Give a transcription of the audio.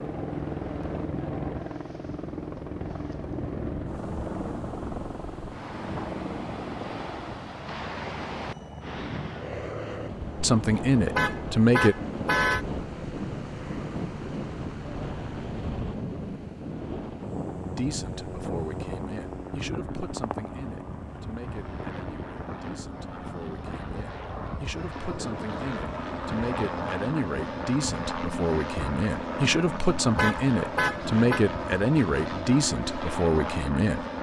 Something in it to make it. Decent before we came in. You should have put something in it to make it at any rate decent before we came in. You should have put something in it to make it at any rate decent before we came in. You should have put something in it to make it at any rate decent before we came in.